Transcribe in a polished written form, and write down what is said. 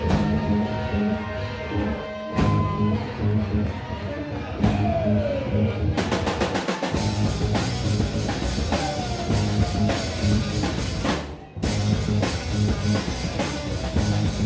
(no speech)